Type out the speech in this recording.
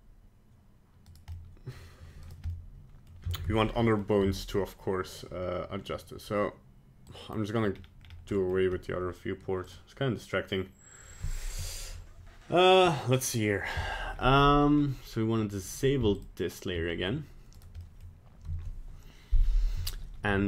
We want other bones to, of course, adjust it. So I'm just gonna do away with the other viewport. It's kind of distracting. Let's see here. So we want to disable this layer again. And